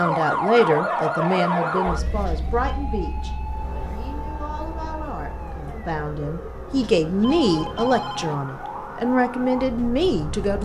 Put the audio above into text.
Found out later that the man had been as far as Brighton Beach. He knew all about art. Confound him. He gave me a lecture on it and recommended me to go to